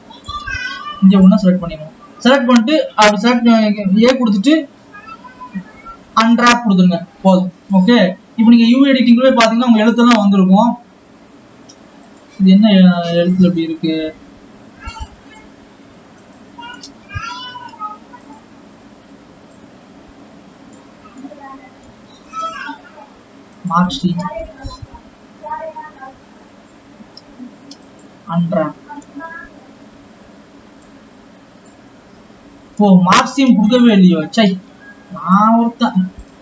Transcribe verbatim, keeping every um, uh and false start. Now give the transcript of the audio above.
இங்க ஒண்ணா செலக்ட் பண்ணிடுவோம். செலக்ட் பண்ணிட்டு அப்படி செலக்ட் ஏ கொடுத்துட்டு அன்ராப் கொடுத்துருங்க போதும். ஓகே, இப்போ நீங்க யூ எடிட்டிங் போய் பாத்தீங்கன்னா உங்க எழுத்தெல்லாம் வந்திருக்கும். இது என்ன எழுத்துல எப்படி இருக்கு? Mark stream unwrap. ஓ மார்க் ஸ்ட்ரீம் கொடுக்கவே இல்லையோ? சை, நான் ஒருத்தன்